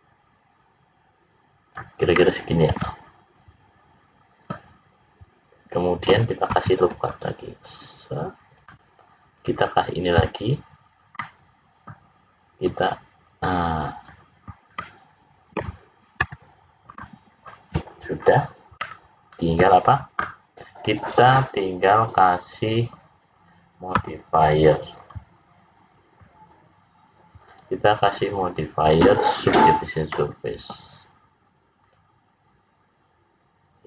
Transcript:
kira-kira segini ya. Kemudian kita kasih lookup lagi, kita kasih ini lagi, kita sudah, tinggal apa? Kita tinggal kasih modifier. Kita kasih modifier subdivision surface.